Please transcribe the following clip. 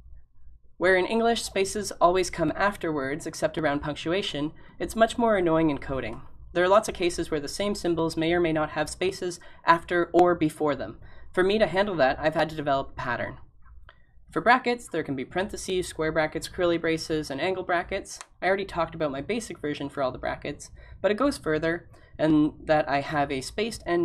Where in English spaces always come after words except around punctuation, it's much more annoying in coding. There are lots of cases where the same symbols may or may not have spaces after or before them. For me to handle that, I've had to develop a pattern. For brackets, there can be parentheses, square brackets, curly braces, and angle brackets. I already talked about my basic version for all the brackets, but it goes further, and that I have a spaced end